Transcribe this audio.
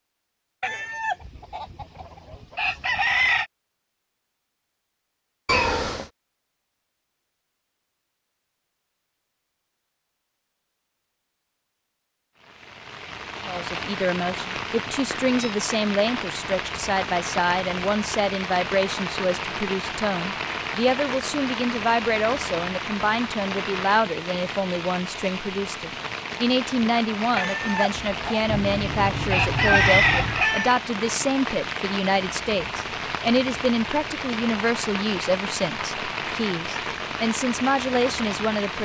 Balls of either emotion, with two strings of the same length are stretched side by side and one set in vibration so as to produce tone, the other will soon begin to vibrate also, and the combined tone will be louder than if only one string produced it. In 1891, a convention of piano manufacturers at Philadelphia adopted this same pitch for the United States, and it has been in practically universal use ever since. Keys. And since modulation is one of the